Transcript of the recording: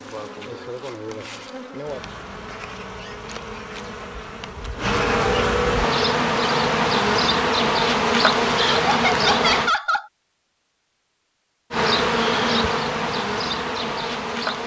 (no speech)